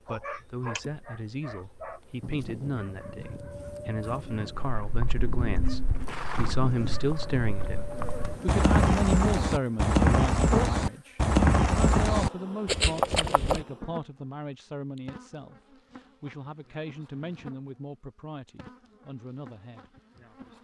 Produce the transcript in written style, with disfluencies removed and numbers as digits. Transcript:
but though he sat at his easel, he painted none that day, and as often as Carl ventured a glance, he saw him still staring at him. We could add many more ceremonies around the marriage, as they are for the most part such as make a part of the marriage ceremony itself. We shall have occasion to mention them with more propriety under another head.